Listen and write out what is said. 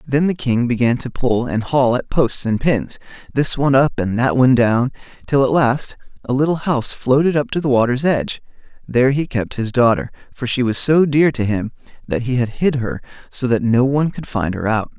Then the king began to pull and haul at posts and pins, this one up and that one down, till at last a little house floated up to the water's edge. There he kept his daughter, for she was so dear to him that he had hid her so that no one could find her out.